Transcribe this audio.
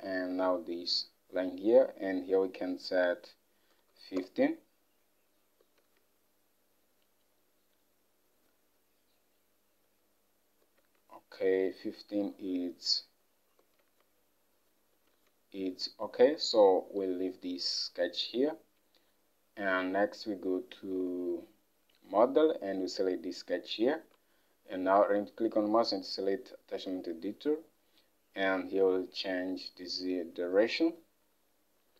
and now this line here, and here we can set 15. Okay, 15 is okay, so we'll leave this sketch here, and next we go to model and we select this sketch here, and now right click on mouse and select attachment editor, and here we'll change this direction